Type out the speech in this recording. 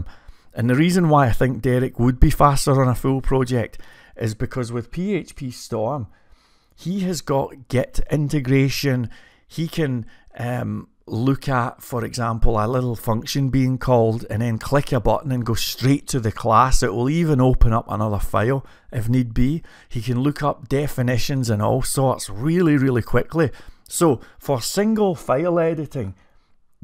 And the reason why I think Derek would be faster on a full project is because with PHP Storm, he has got Git integration. He can look at, for example, a little function being called and then click a button and go straight to the class. It will even open up another file if need be. He can look up definitions and all sorts really, really quickly. So for single file editing,